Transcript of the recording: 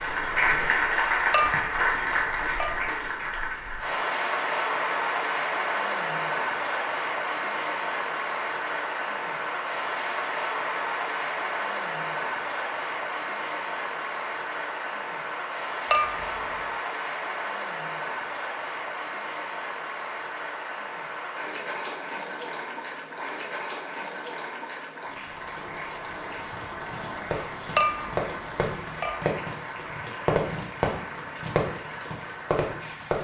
(no speech)